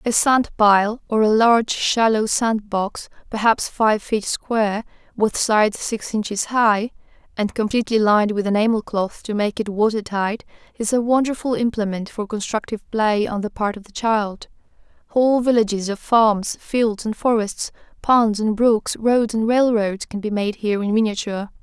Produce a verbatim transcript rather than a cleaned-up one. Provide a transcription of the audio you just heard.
A sand pile, or a large shallow sandbox, perhaps five feet square, with sides six inches high, and completely lined with enamel cloth to make it watertight, is a wonderful implement for constructive play on the part of the child. Whole villages of farms, fields and forests, ponds and brooks, roads and railroads can be made here in miniature.